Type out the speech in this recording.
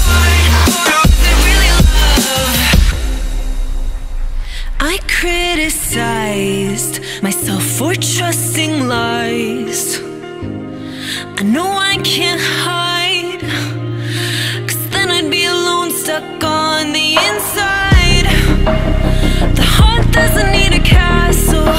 I criticized myself for trusting lies. I know I can't hide, 'cause then I'd be alone, stuck on the inside. The heart doesn't need a castle,